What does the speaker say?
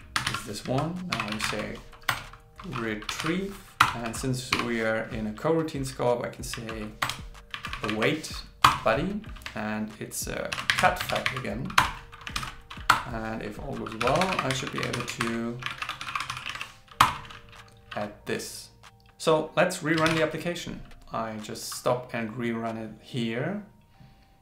is this one. Now we say retrieve, and since we are in a coroutine scope, I can say await body, and it's a cut fact again. And if all goes well, I should be able to add this. So let's rerun the application. I just stop and rerun it here.